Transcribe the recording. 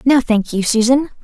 No thank you, Susan.